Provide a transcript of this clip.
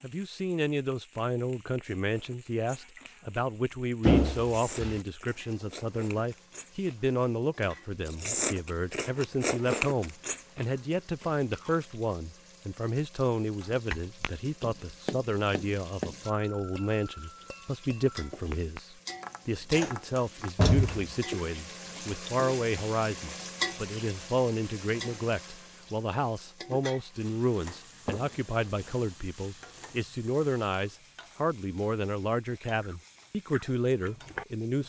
"Have you seen any of those fine old country mansions," he asked, "about which we read so often in descriptions of Southern life?" He had been on the lookout for them, he averred, ever since he left home, and had yet to find the first one, and from his tone it was evident that he thought the Southern idea of a fine old mansion must be different from his. The estate itself is beautifully situated, with faraway horizons, but it has fallen into great neglect, while the house, almost in ruins and occupied by colored people, is to northern eyes hardly more than a larger cabin. A week or two later, in the New